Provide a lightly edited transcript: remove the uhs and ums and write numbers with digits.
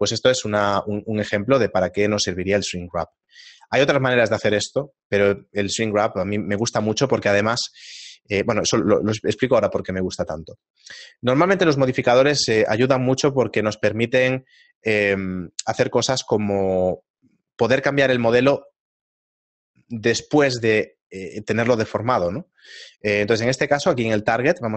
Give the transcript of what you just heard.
pues esto es un ejemplo de para qué nos serviría el shrink wrap. Hay otras maneras de hacer esto, pero el shrink wrap a mí me gusta mucho porque además, eso lo explico ahora por qué me gusta tanto. Normalmente los modificadores ayudan mucho porque nos permiten hacer cosas como poder cambiar el modelo después de tenerlo deformado, ¿no? Entonces, en este caso, aquí en el target, vamos